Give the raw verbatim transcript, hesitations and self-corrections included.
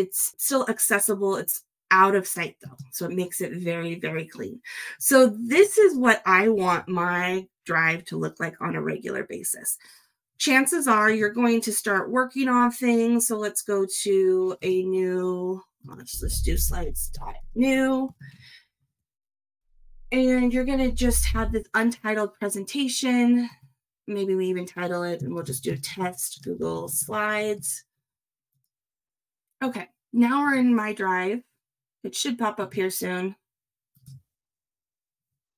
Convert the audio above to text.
It's still accessible. It's out of sight though. So it makes it very, very clean. So this is what I want my drive to look like on a regular basis. Chances are you're going to start working on things. So let's go to a new, let's just do slides dot new. And you're going to just have this untitled presentation. Maybe we even title it and we'll just do test Google Slides. Okay, now we're in my drive. It should pop up here soon.